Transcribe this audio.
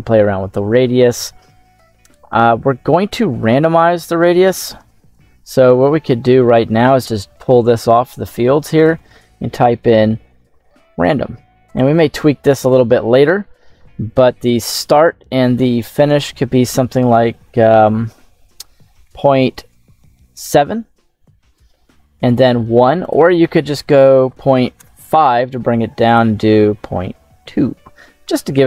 play around with the radius. We're going to randomize the radius. So what we could do right now is just pull this off the fields here and type in random. And we may tweak this a little bit later, but the start and the finish could be something like 0.7 and then 1, or you could just go 0.5 to bring it down and do 0.2 just to give